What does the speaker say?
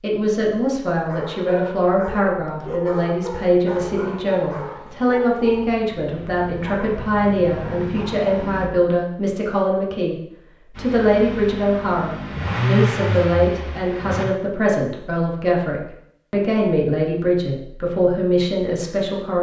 It was at Moorsvale that she read a florid paragraph in the ladies' page of a Sydney journal, telling of the engagement of that intrepid pioneer and future empire builder, Mr. Colin McKee, to the Lady Bridget O'Hara, niece of the late and cousin of the present Earl of Gaverick. Again meet Lady Bridget, before her mission as special correspondent